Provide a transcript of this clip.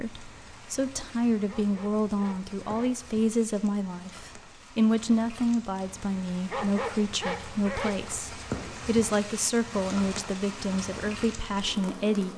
So tired of being whirled on through all these phases of my life, in which nothing abides by me, no creature, no place. It is like the circle in which the victims of earthly passion eddy